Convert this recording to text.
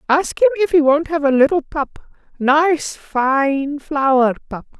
Ask him if he won't have a little pup. Nice, fine flower pup.